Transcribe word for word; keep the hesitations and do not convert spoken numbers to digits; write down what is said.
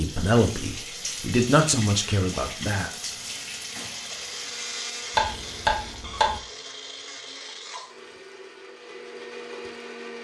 Penelope, he did not so much care about that.